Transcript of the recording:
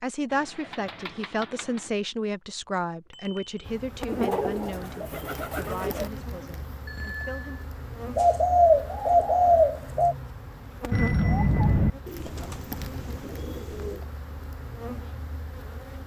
As he thus reflected, he felt the sensation we have described, and which had hitherto been unknown to him, arise in his bosom, and fill him.